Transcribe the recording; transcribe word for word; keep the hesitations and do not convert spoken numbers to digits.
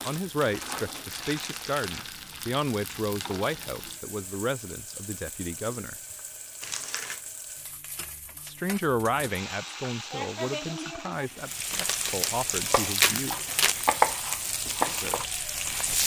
On his right stretched a spacious garden, beyond which rose the White House that was the residence of the Deputy Governor. A stranger arriving at Stones Hill would have been surprised at the spectacle offered to his view. The